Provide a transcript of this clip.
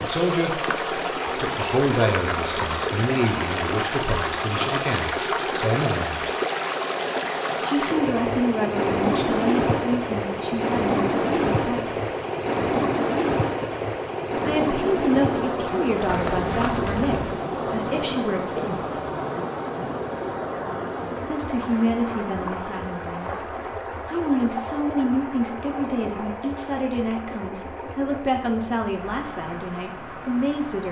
The soldier took the whole day over this task, and in the evening the watchful parties finished it again, same and round. She seemed like an irregular and she made the painting she had in her head. I am beginning to know that you carry your daughter by the back of her neck, as if she were a pin. As to humanity that an asylum brings, I'm learning so many new things every day that when each Saturday night comes, I look back on the Sally of last Saturday night, amazed at her